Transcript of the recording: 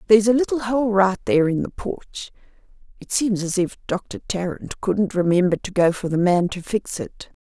There's a little hole right there in the porch. It seems as if Dr. Tarrant couldn't remember to go for the man to fix it.